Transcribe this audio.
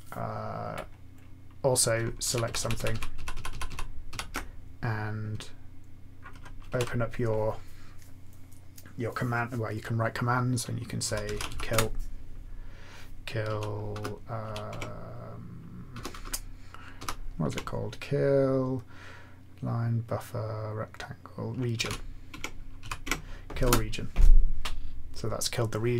also select something and open up your command. Well, you can write commands and you can say kill what's it called? Kill line buffer rectangle region. Kill region. So that's killed the region.